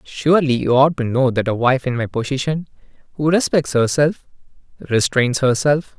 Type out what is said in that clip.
Surely you ought to know that a wife in my position, who respects herself, restrains herself,